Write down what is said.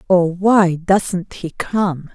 Or why doesn't he come?